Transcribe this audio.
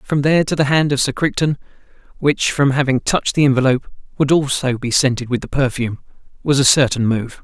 from there to the hand of Sir Crichton, which, from having touched the envelope, would also be scented with the perfume, was a certain move.